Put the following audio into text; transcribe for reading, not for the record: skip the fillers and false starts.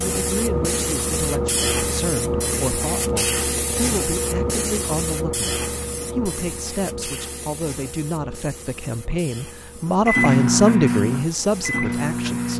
The degree in which the intellect is concerned or thoughtful, he will be actively on the lookout. He will take steps which, although they do not affect the campaign, modify in some degree his subsequent actions.